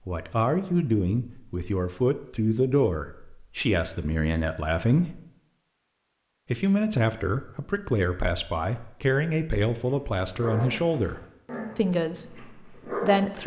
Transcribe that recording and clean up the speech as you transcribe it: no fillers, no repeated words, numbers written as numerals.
"What are you doing with your foot through the door?" she asked the Marionette, laughing. A few minutes after, a bricklayer passed by, carrying a pail full of plaster on his shoulder. "Fingers, then 3